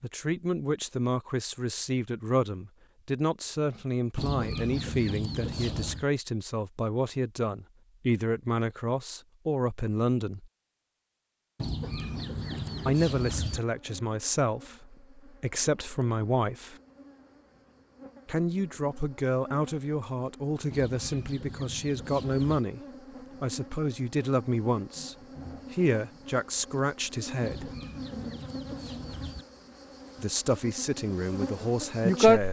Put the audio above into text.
The treatment which the Marquis received at Rodham did not certainly imply any feeling that he had disgraced himself by what he had done, either at Manor Cross or up in London. I never listened to lectures myself, except from my wife. Can you drop a girl out of your heart altogether simply because she has got no money? I suppose you did love me once. Here Jack scratched his head. The stuffy sitting room with the horsehair chair.